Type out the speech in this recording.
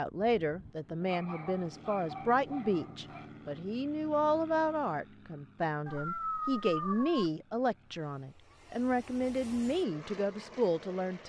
out later that the man had been as far as Brighton Beach, but he knew all about art, confound him. He gave me a lecture on it and recommended me to go to school to learn